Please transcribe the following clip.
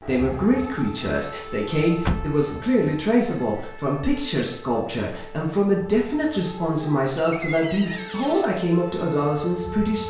They were great creatures. They came, it was clearly traceable from picture sculpture and from a definite response in myself to that before I came up to adolescence pretty